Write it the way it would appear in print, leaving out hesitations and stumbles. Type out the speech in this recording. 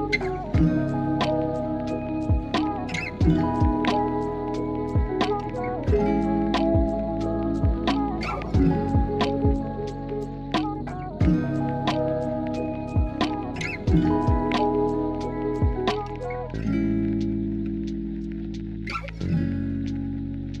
(no speech)